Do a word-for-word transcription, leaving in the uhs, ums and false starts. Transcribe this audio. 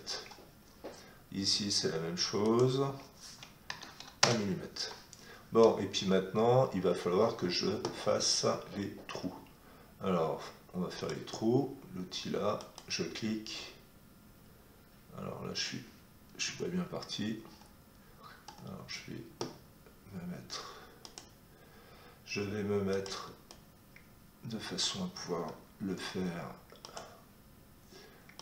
Ici, c'est la même chose. un millimètre. Bon, et puis maintenant, il va falloir que je fasse les trous. Alors, on va faire les trous. L'outil là, je clique. Alors là, je suis, je suis pas bien parti. Alors, je vais me mettre... Je vais me mettre de façon à pouvoir le faire